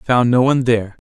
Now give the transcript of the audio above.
found no one there.